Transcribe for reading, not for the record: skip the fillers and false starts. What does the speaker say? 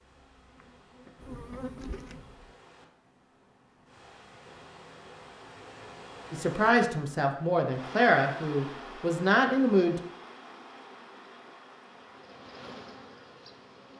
He surprised himself more than Clara, who was not in the mood